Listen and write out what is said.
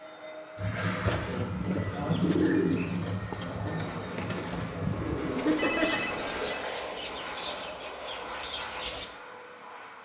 (no speech)